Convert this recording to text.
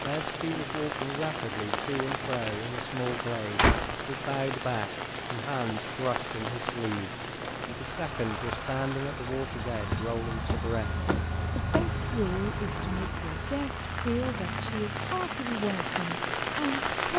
As he was walking rapidly to and fro in the small glade, with bowed back and hands thrust in his sleeves, the seconds were standing at the water's edge rolling cigarettes. The best rule is to make your guest feel that she is heartily welcome and